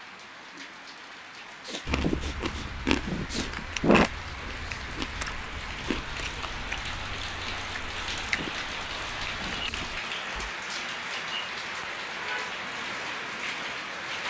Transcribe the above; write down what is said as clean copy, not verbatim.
(no speech)